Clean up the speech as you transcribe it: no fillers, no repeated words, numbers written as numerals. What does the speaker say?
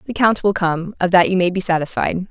The count will come, of that you may be satisfied.